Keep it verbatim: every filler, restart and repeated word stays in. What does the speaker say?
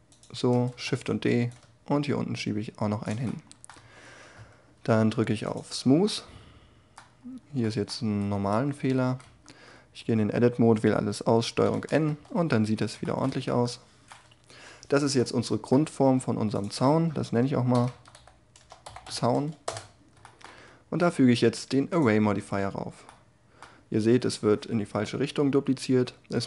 So, Shift und D und hier unten schiebe ich auch noch einen hin. Dann drücke ich auf Smooth. Hier ist jetzt ein normalen Fehler. Ich gehe in den Edit-Mode, wähle alles aus, Steuerung N und dann sieht es wieder ordentlich aus. Das ist jetzt unsere Grundform von unserem Zaun. Das nenne ich auch mal Zaun. Und da füge ich jetzt den Array Modifier rauf. Ihr seht, es wird in die falsche Richtung dupliziert. Es